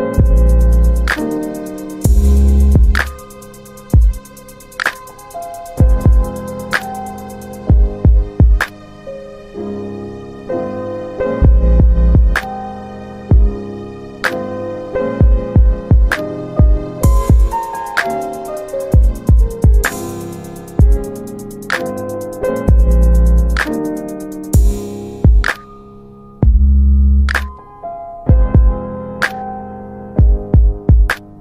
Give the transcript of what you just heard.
(no speech)